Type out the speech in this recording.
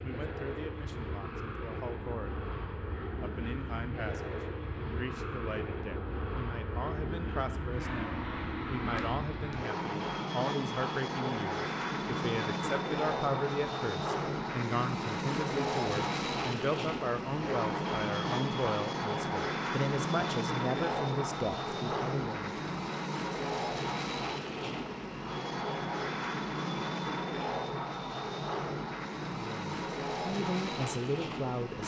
We went through the admission locks into a hall corridor, up an incline passage, and reached the lighted deck. We might all have been prosperous now. We might all have been happy all these heartbreaking years, if we had accepted our poverty at first, and gone contentedly to work, and built up our own wealth by our own toil and sweat. But inasmuch as never from this depth did anyone even as a little cloud